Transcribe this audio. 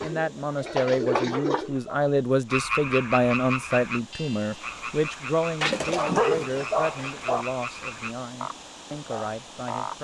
In that monastery was a youth whose eyelid was disfigured by an unsightly tumor, which, growing daily greater, threatened the loss of the eye. Anchorite by his